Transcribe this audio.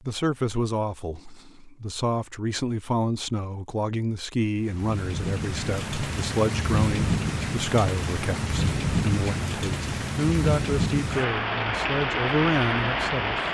The surface was awful. The soft, recently fallen snow clogging the ski and runners at every step, the sludge groaning, the sky overcast, and the wind hazy. Soon got to a steep grade, and the sledge overran and upset us.